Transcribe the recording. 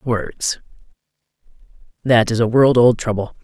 words. That is a world-old trouble.